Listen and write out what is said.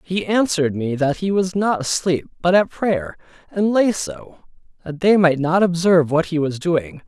He answered me that he was not asleep, but at prayer, and lay so, that they might not observe what he was doing.